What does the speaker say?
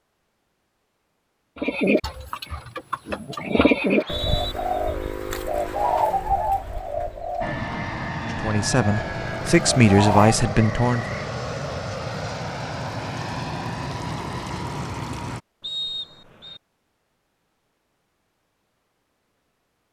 27. 6 meters of ice had been torn.